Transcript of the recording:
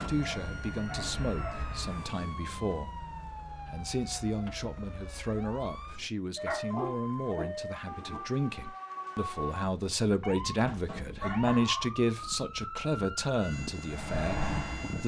Dusha had begun to smoke some time before, and since the young shopman had thrown her up, she was getting more and more into the habit of drinking. Wonderful how the celebrated advocate had managed to give such a clever turn to the affair